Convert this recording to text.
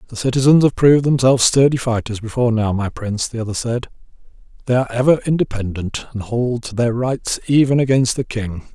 The citizens have proved themselves sturdy fighters before now, my prince, the other said. They are ever independent and hold to their rights even against the king.